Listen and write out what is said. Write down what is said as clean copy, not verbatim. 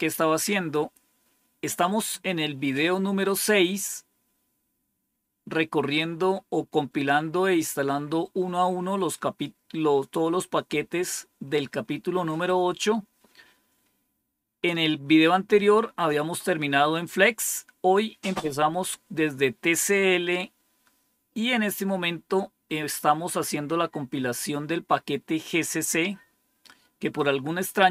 que estaba haciendo, estamos en el video número 6, recorriendo o compilando e instalando uno a uno todos los paquetes del capítulo número 8. En el video anterior habíamos terminado en Flex, hoy empezamos desde TCL y en este momento estamos haciendo la compilación del paquete GCC, que por alguna extraña